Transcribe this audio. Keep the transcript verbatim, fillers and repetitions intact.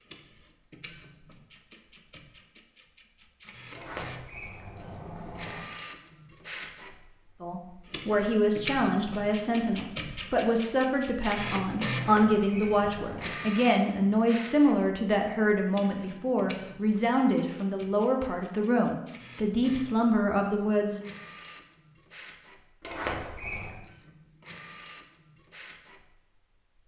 where he was challenged by a sentinel, but was suffered to pass on, on giving the watchword. Again, a noise similar to that heard a moment before resounded from the lower part of the room. The deep slumber of the woods